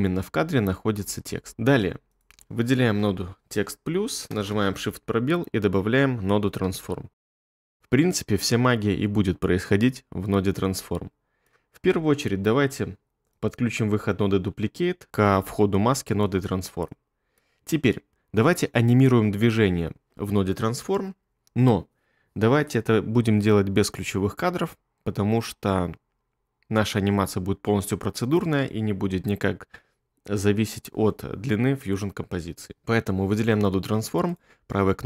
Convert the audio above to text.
именно в кадре находится текст. Далее выделяем ноду текст плюс, нажимаем Shift пробел и добавляем ноду Transform. В принципе, вся магия и будет происходить в ноде Transform. В первую очередь давайте подключим выход ноды Duplicate к входу маски ноды Transform. Теперь давайте анимируем движение в ноде Transform, но давайте это будем делать без ключевых кадров, потому что наша анимация будет полностью процедурная и не будет никак зависеть от длины Fusion композиции. Поэтому выделяем ноду Transform, правой кнопкой